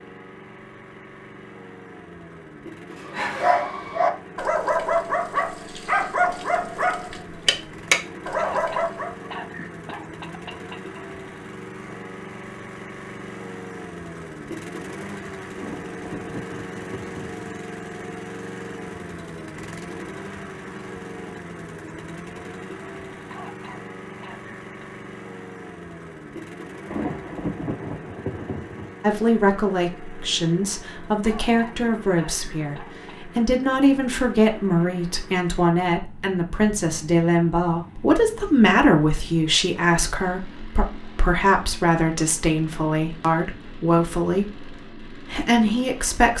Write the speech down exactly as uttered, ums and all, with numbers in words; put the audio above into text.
lively recollections of the character of Robespierre, and did not even forget Marie Antoinette and the Princess de Lamballe. "What is the matter with you?" she asked her, per perhaps rather disdainfully, hard, woefully. "And he expects